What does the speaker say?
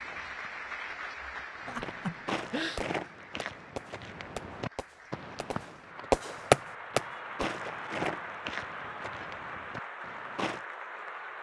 (no speech)